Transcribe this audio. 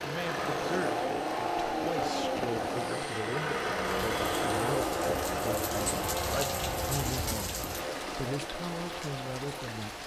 You may have observed twice strolled over to the window. So this tunnel came rather from that